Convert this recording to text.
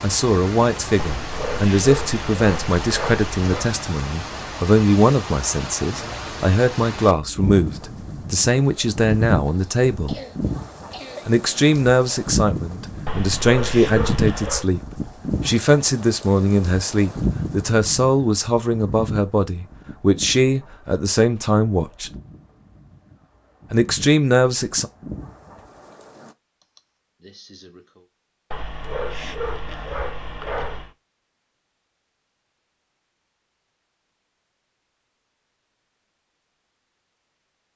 I saw a white figure, and as if to prevent my discrediting the testimony of only one of my senses, I heard my glass removed, the same which is there now on the table. An extreme nervous excitement and a strangely agitated sleep. She fancied this morning in her sleep that her soul was hovering above her body, which she at the same time watched. An extreme nervous excitement. This is a record.